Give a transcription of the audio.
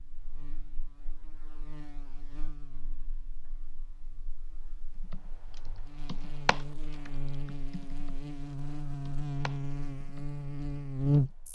(no speech)